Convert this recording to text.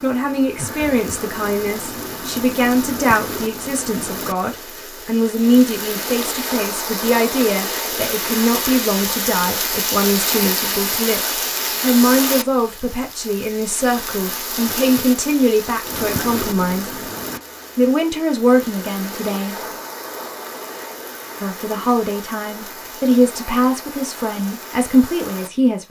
Not having experienced the kindness, she began to doubt the existence of God, and was immediately face to face with the idea that it could not be wrong to die if one was too miserable to live. Her mind revolved perpetually in this circle and came continually back to a compromise. Midwinter is working again today. After the holiday time that he is to pass with his friend as completely as he has